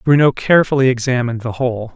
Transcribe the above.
Bruneau carefully examined the hole.